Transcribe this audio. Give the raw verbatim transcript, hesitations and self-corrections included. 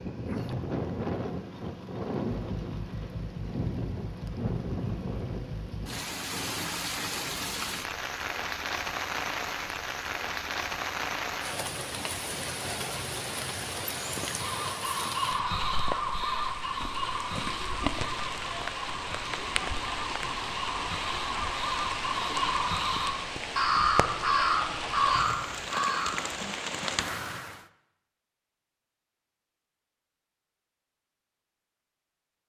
(no speech)